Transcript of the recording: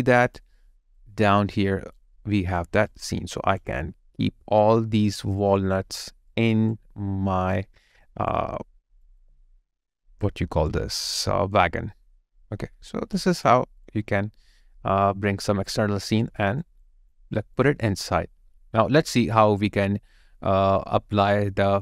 that down here we have that scene. So I can keep all these walnuts in my wagon. Okay, so this is how you can bring some external scene and put it inside. Now let's see how we can apply the